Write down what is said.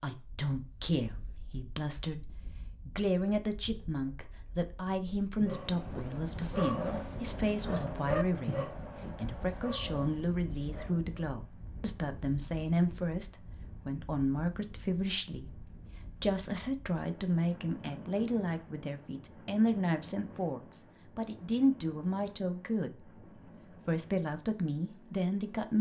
"I don't care," he blustered, glaring at the chipmunk that eyed him from the top rail of the fence. His face was a fiery red, and the freckles shone luridly through the glow. "Stop them sayin' 'em first," went on Margaret feverishly, just as I tried to make 'em act ladylike with their feet and their knives and forks, but it didn't do a mite o' good. First they laughed at me, then they got